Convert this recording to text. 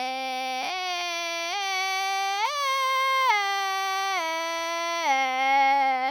(no speech)